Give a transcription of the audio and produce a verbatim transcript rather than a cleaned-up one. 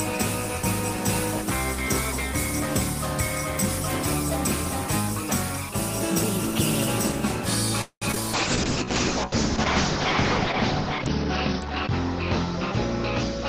(no speech)